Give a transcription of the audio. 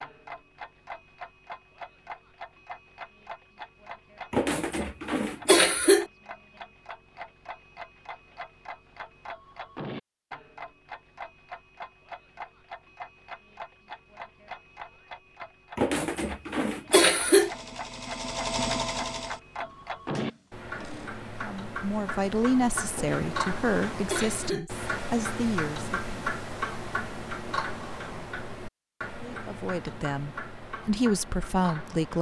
More vitally necessary to her existence as the years avoided them, and he was profoundly glad.